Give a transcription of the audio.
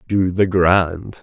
do the grand.